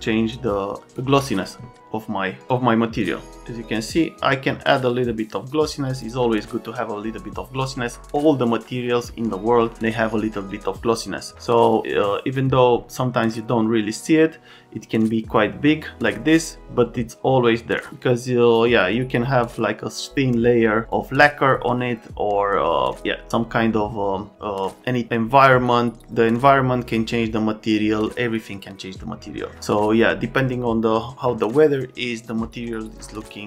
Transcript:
change the glossiness of my material. As you can see, I can add a little bit of glossiness. It's always good to have a little bit of glossiness. All the materials in the world, they have a little bit of glossiness. So even though sometimes you don't really see it, it can be quite big like this, but it's always there because yeah, you can have like a thin layer of lacquer on it, or yeah, some kind of any environment. The environment can change the material, everything can change the material. So yeah, depending on how the weather is, the material is looking